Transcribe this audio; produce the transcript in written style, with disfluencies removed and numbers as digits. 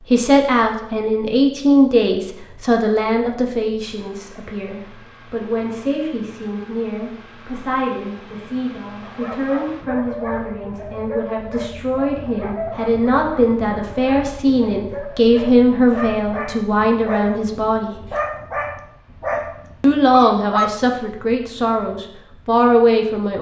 He set out, and in 18 days saw the land of the Phaeacians appear. But when safety seemed near, Poseidon, the sea god, returned from his wanderings and would have destroyed him had it not been that a fair sea nymph gave him her veil to wind around his body. Too long have I suffered great sorrows, far away from my